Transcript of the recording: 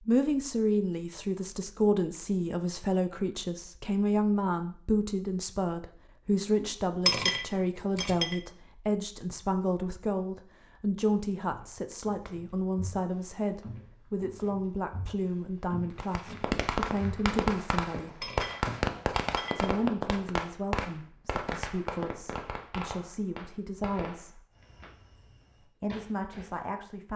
Moving serenely through this discordant sea of his fellow creatures came a young man, booted and spurred, whose rich doublet of cherry-coloured velvet, edged and spangled with gold, and jaunty hat set slightly on one side of his head, with its long black plume and diamond clasp, proclaimed him to be somebody. "Sir Norman Kingsley is welcome," said the sweet voice, "and shall see what he desires." "Inasmuch as I actually